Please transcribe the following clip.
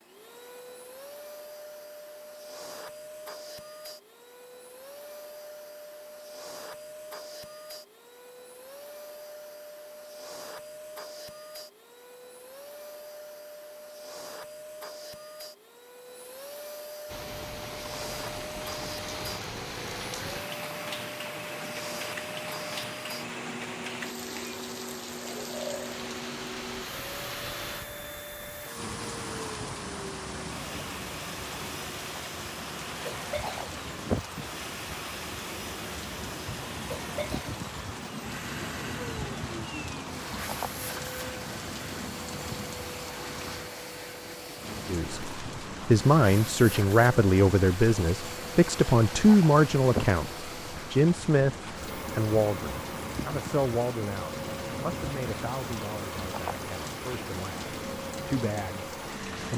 His mind, searching rapidly over their business, fixed upon two marginal accounts, Jim Smith and Waldron. I'm going to sell Waldron out. Must have made $1,000 on that account, first and last. Too bad.